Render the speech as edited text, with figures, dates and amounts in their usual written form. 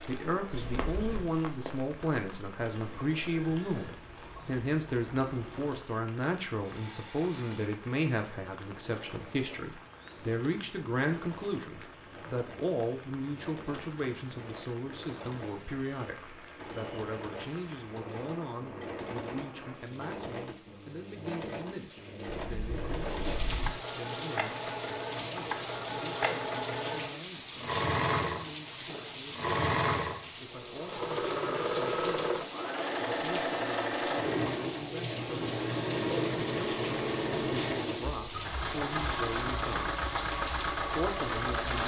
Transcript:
The Earth is the only one of the small planets that has an appreciable moon, and hence there is nothing forced or unnatural in supposing that it may have had an exceptional history. They reached a grand conclusion, that all mutual perturbations of the solar system were periodic, that whatever changes were going on would reach a maximum and then begin to diminish, then